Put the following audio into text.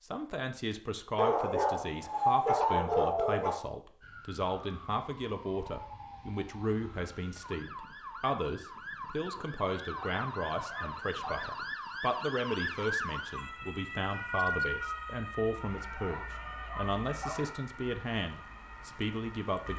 Some fanciers prescribe for this disease half a spoonful of table salt dissolved in half a gill of water in which rue has been steeped. Others, pills composed of ground rice and fresh butter. But the remedy first mentioned will be found far the best and fall from its perch, and unless assistance be at hand, speedily give up the